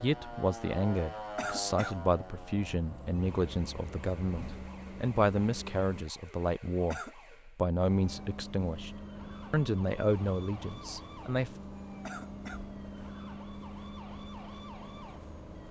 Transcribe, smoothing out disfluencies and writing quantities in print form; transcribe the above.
Yet was the anger excited by the profusion and negligence of the government, and by the miscarriages of the late war, by no means extinguished. To Clarendon they owed no allegiance, and they